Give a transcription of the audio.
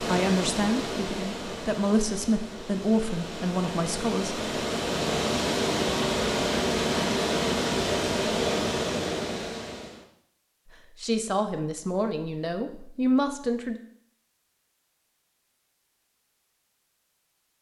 I understand, he began, that Melissa Smith, an orphan and one of my scholars, She saw him this morning, you know. You must